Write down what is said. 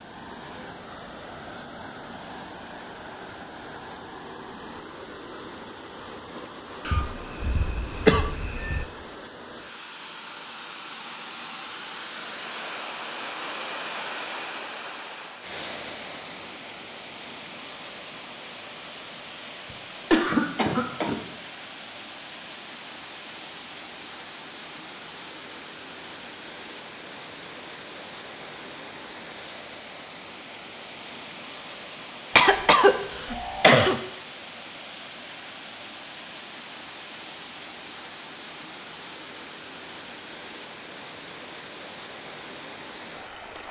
(no speech)